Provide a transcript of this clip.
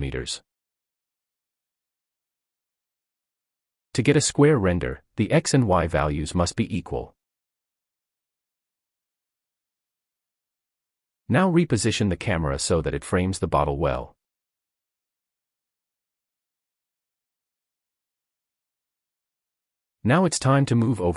meters. To get a square render, the x and y values must be equal. Now reposition the camera so that it frames the bottle well. Now it's time to move over